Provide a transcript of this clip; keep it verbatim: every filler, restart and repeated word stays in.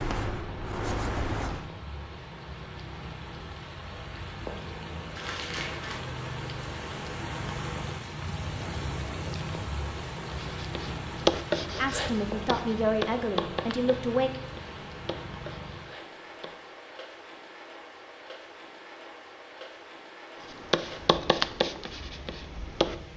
Asked him if he thought me very ugly, and he looked away.